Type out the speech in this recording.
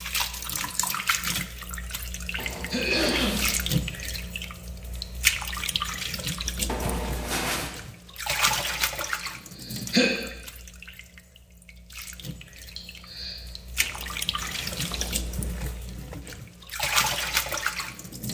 (no speech)